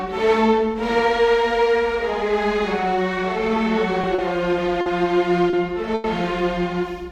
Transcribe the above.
(no speech)